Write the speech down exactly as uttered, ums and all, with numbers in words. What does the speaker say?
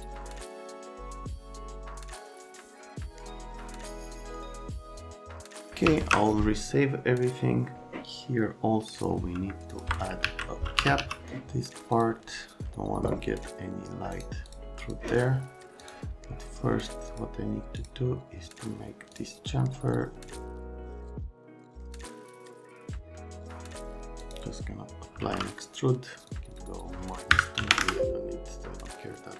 Okay, I'll resave everything. Here also we need to add a cap to this part. Don't want to get any light through there. But first what I need to do is to make this chamfer. Just gonna apply and extrude. Can go minus twenty, I don't need to, I don't care that